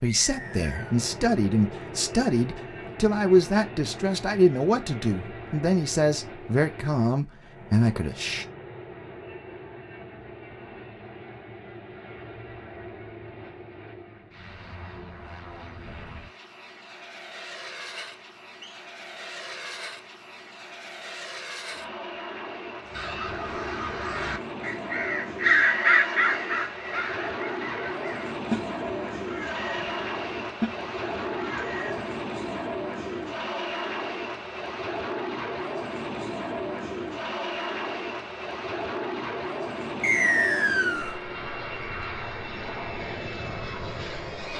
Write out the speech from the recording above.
He sat there and studied till I was that distressed I didn't know what to do. And then he says, very calm, and I could have